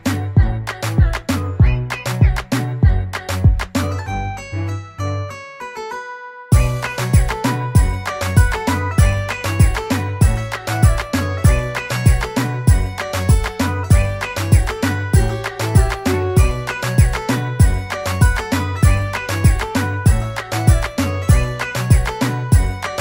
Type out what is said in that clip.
(no speech)